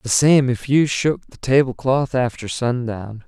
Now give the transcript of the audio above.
The same if you shook the tablecloth after sundown.